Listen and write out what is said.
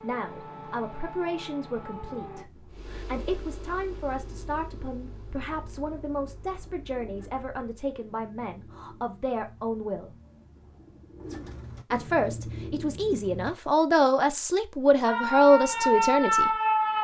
Now, our preparations were complete, and it was time for us to start upon perhaps one of the most desperate journeys ever undertaken by men of their own will. At first, it was easy enough, although a slip would have hurled us to eternity.